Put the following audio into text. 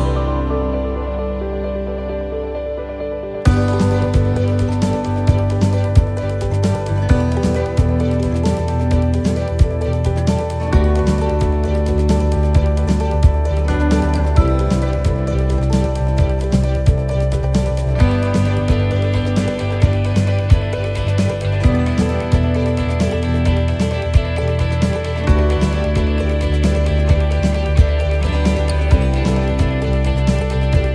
(no speech)